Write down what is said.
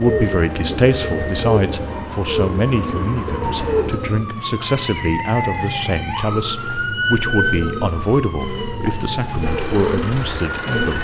would be very distasteful, besides, for so many communicants to drink successively out of the same chalice, which would be unavoidable if the sacrament were administered in both